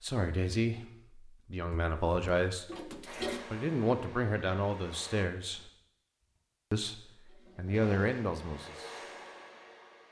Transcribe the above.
Sorry, Daisy, the young man apologized, but I didn't want to bring her down all those stairs. And the other end osmosis.